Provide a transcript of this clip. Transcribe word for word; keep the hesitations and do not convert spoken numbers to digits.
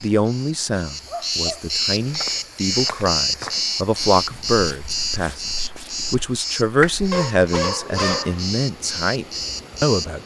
The only sound was the tiny, feeble cries of a flock of birds passing, which was traversing the heavens at an immense height. I know about